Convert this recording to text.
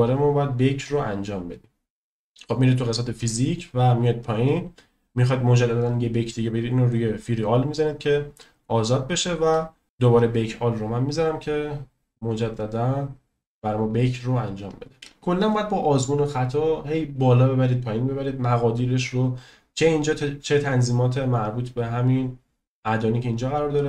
ما باید بیک رو انجام بدیم. خب میره تو قسمت فیزیک و میاد پایین، میخواد مجددا یه بیک دیگه برید، اینو روی فری آل میزنید که آزاد بشه و دوباره بیک آل رو من میذارم که مجددا برای ما بیک رو انجام بده. کلا باید با آزمون و خطا هی بالا ببرید پایین ببرید مقادیرش رو، چه اینجا چه تنظیمات مربوط به همین اعدادی که اینجا قرار داره